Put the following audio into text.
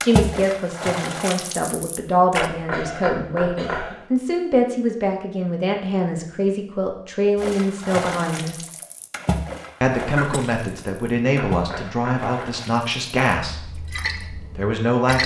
Jimmy's gift was given a corn stubble with the doll baby under his coat and waited, and soon Betsy was back again with Aunt Hannah's crazy quilt trailing in the snow behind her. Had the chemical methods that would enable us to drive out this noxious gas. There was no lack